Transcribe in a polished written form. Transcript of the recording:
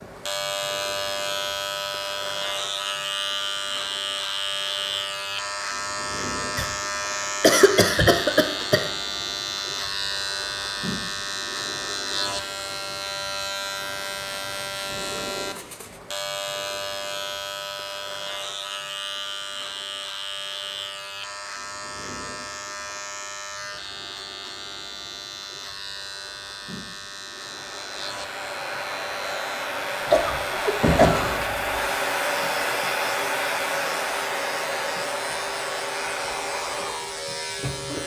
(no speech)